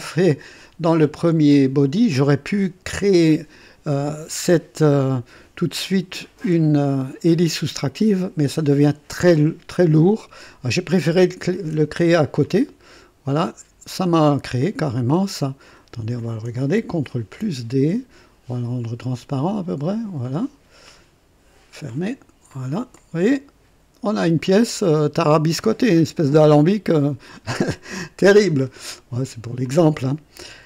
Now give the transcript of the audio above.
fait dans le premier body, j'aurais pu créer tout de suite une hélice soustractive, mais ça devient très lourd. J'ai préféré le créer à côté. Voilà, ça m'a créé carrément ça. Attendez, on va le regarder. CTRL plus D. On va le rendre transparent à peu près. Voilà. Fermé. Voilà. Vous voyez, on a une pièce tarabiscotée, une espèce d'alambic terrible. Ouais, c'est pour l'exemple. Hein.